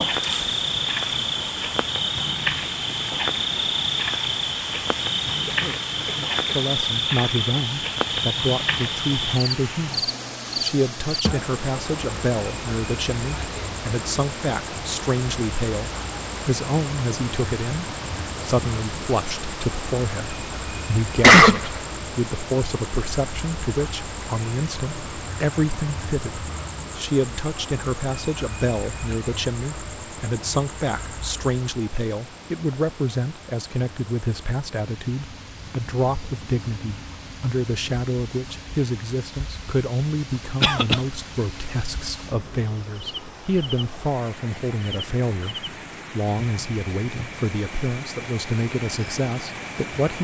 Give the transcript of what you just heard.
The lesson, not his own, that brought the truth home to him. She had touched in her passage a bell near the chimney, and had sunk back, strangely pale. His own, as he took it in, suddenly flushed to the forehead, and he gasped with the force of a perception to which, on the instant, everything fitted. She had touched in her passage a bell near the chimney, and had sunk back, strangely pale. It would represent, as connected with his past attitude, a drop of dignity, under the shadow of which his existence could only become the most grotesque of failures. He had been far from holding it a failure, long as he had waited for the appearance that was to make it a success, but what he